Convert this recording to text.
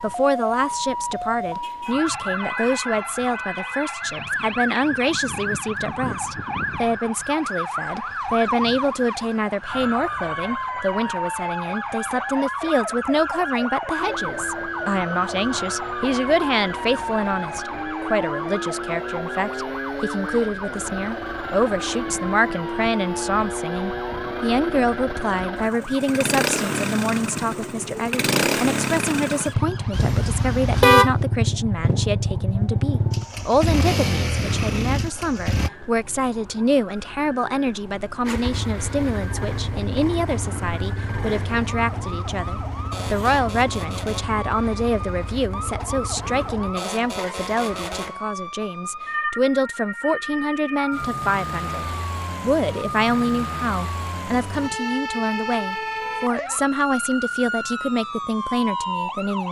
Before the last ships departed, news came that those who had sailed by the first ships had been ungraciously received at Brest. They had been scantily fed, they had been able to obtain neither pay nor clothing, the winter was setting in, they slept in the fields with no covering but the hedges. I am not anxious. He's a good hand, faithful and honest. Quite a religious character, in fact, he concluded with a sneer. Overshoots the mark in praying and psalm singing. The young girl replied by repeating the substance of the morning's talk with Mr. Egerton and expressing her disappointment at the discovery that he was not the Christian man she had taken him to be. Old antipathies, which had never slumbered, were excited to new and terrible energy by the combination of stimulants which, in any other society, would have counteracted each other. The Royal Regiment, which had, on the day of the review, set so striking an example of fidelity to the cause of James, dwindled from 1,400 men to 500. Would, if I only knew how, and I've come to you to learn the way, for somehow I seem to feel that you could make the thing plainer to me than any